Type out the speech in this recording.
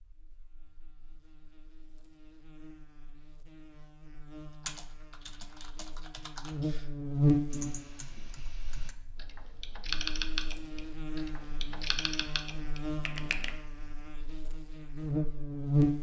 (no speech)